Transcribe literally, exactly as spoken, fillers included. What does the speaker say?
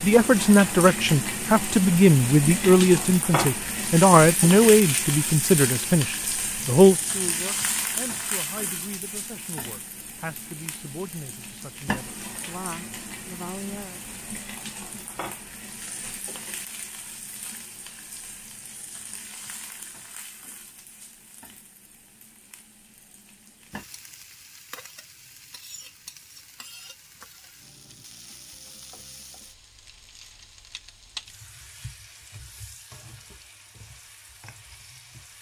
The efforts in that direction have to begin with the earliest infancy, and are at no age to be considered as finished. The whole school work, and to a high degree the professional work, has to be subordinated to such endeavors. Wow, the Valley